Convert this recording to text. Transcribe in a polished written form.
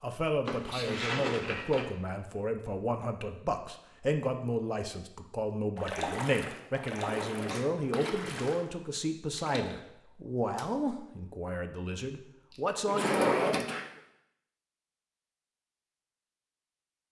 I fell on the tires and ordered the broker man for him for $100. Ain't got no license to call nobody a name. Recognizing the girl, he opened the door and took a seat beside her. "Well," inquired the lizard, "what's on your..."